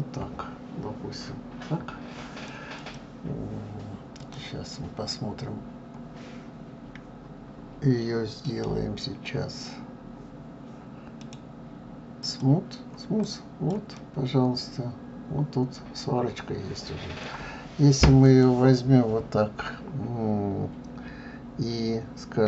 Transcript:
Так, допустим, так. Сейчас мы посмотрим. Ее сделаем сейчас. Смут. Вот, пожалуйста. Вот тут сварочка есть уже. Если мы ее возьмем вот так и скажем,